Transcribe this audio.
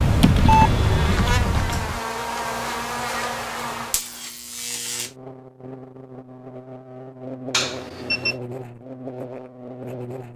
(no speech)